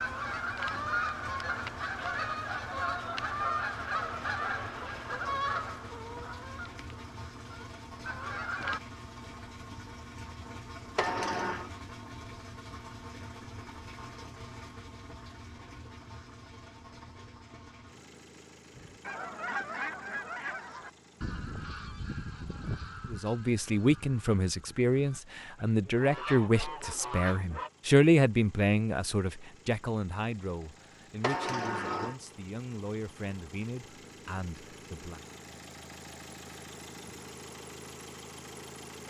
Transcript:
Was obviously weakened from his experience, and the director wished to spare him. Shirley had been playing a sort of Jekyll and Hyde role, in which he was at once the young lawyer friend of Enid and the black.